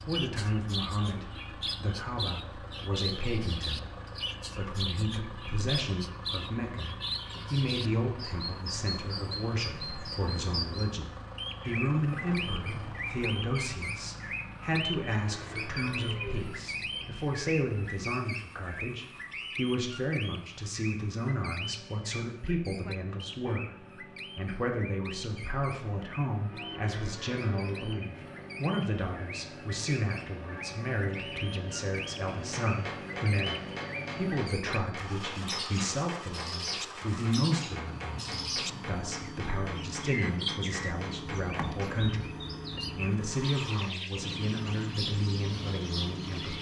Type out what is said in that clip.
For the time of Muhammad, the Kaaba was a pagan temple, but when he took possession of Mecca, he made the old temple the center of worship for his own religion. The Roman Emperor Theodosius had to ask for terms of peace. Before sailing with his army for Carthage, he wished very much to see with his own eyes what sort of people the Vandals were, and whether they were so powerful at home as was generally believed. One of the daughters was soon afterwards married to Genseric's eldest son, Hunneric. People of the tribe to which he himself belonged were the most religious. Thus, the power of Justinian was established throughout the whole country, and the city of Rome was again under the dominion of a Roman emperor.